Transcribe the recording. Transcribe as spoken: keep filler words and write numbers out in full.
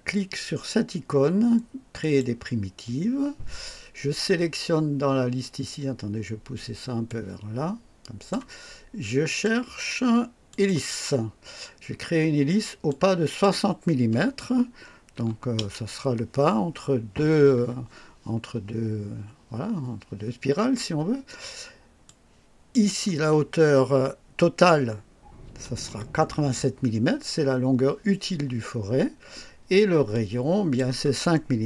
clique sur cette icône, créer des primitives. Je sélectionne dans la liste ici, attendez, je vais pousser ça un peu vers là, comme ça. Je cherche hélice. Je vais créer une hélice au pas de soixante millimètres. Donc euh, ça sera le pas entre deux, euh, entre deux, voilà, entre deux spirales si on veut. Ici la hauteur euh, totale, ça sera quatre-vingt-sept millimètres, c'est la longueur utile du forêt. Et le rayon, bien c'est cinq millimètres.